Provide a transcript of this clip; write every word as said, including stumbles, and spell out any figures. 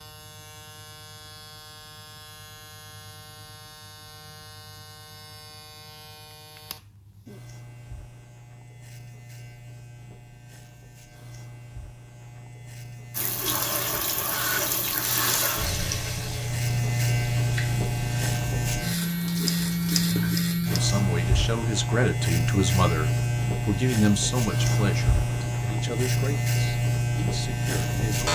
Some way to show his gratitude to his mother for giving them so much pleasure and each other's greatness. He secured his